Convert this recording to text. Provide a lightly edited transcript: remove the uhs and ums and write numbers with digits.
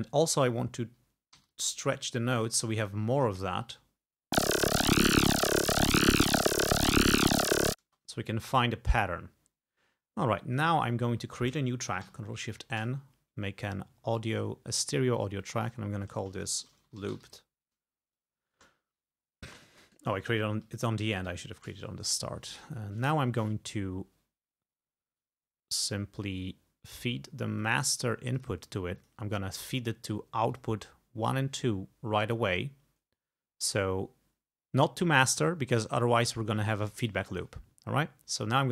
Also, I want to stretch the notes so we have more of that. So we can find a pattern. All right, now I'm going to create a new track, Ctrl-Shift-N, make a stereo audio track, and I'm going to call this looped. Oh, I created it's on the end. I should have created it on the start. Now I'm going to simply feed the master input to it. I'm going to feed it to output 1 and 2 right away. So not to master, because otherwise we're going to have a feedback loop. All right. So now I'm